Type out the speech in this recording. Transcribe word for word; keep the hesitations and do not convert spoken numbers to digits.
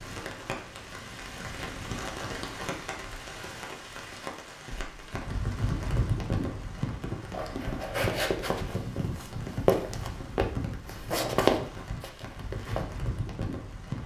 (no speech)